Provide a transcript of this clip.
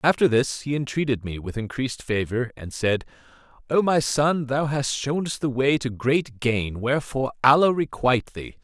After this he entreated me with increased favour, and said, O my son, thou hast shown us the way to great gain, wherefore Allah requite thee.